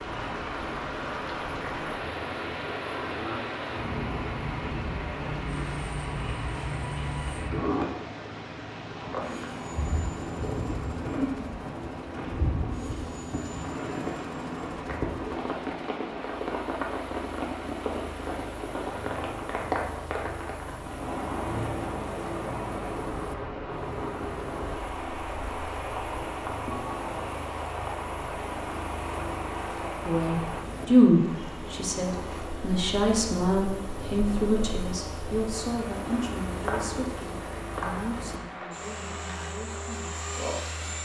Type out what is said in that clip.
"Well, June," she said, and a shy smile came through her tears. "You all saw that injury very swiftly.